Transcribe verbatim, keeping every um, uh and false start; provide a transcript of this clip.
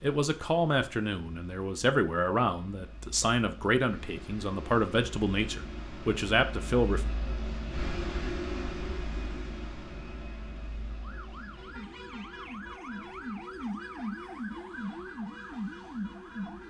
It was a calm afternoon, and there was everywhere around that sign of great undertakings on the part of vegetable nature, which is apt to fill ref-